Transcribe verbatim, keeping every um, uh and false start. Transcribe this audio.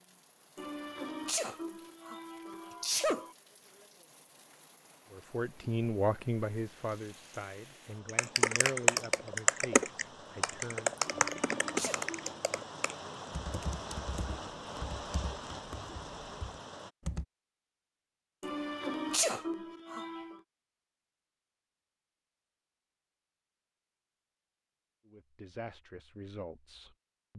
fourteen, walking by his father's side and glancing narrowly up at his face, I turned. With disastrous results.